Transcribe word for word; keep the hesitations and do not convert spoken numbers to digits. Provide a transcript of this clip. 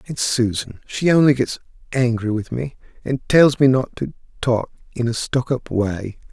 It's Susan. She only gets angry with me and tells me not to talk in a stuck-up way.